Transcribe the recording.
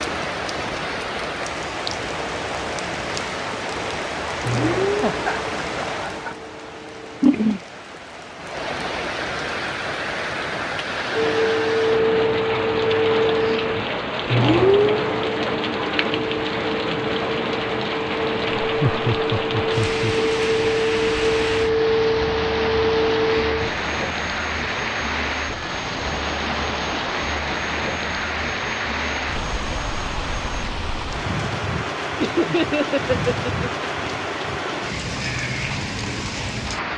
(no speech)